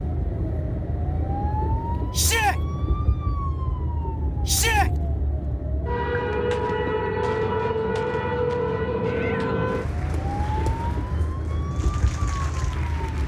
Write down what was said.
Shit! Shit!